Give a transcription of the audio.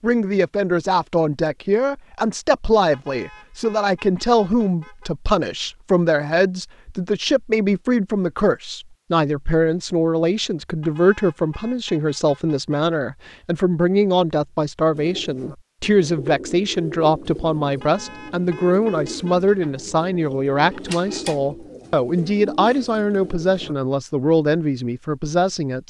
Bring the offenders aft on deck here, and step lively, so that I can tell whom to punish from their heads, that the ship may be freed from the curse." Neither parents nor relations could divert her from punishing herself in this manner, and from bringing on death by starvation. Tears of vexation dropped upon my breast, and the groan I smothered in a sigh nearly racked my soul. Oh, indeed, I desire no possession unless the world envies me for possessing it.